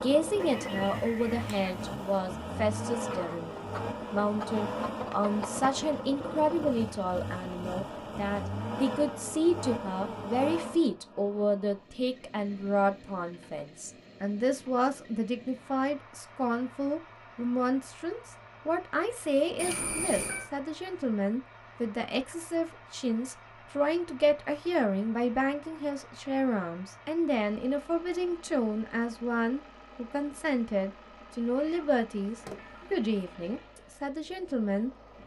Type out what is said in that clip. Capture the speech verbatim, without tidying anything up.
Gazing at her over the hedge was Festus Derry, mounted on such an incredibly tall animal that he could see to her very feet over the thick and broad pond fence. And this was the dignified, scornful remonstrance. "What I say is this," said the gentleman with the excessive chins, trying to get a hearing by banging his chair arms, and then in a forbidding tone, as one who consented to no liberties. "Good evening," said the gentleman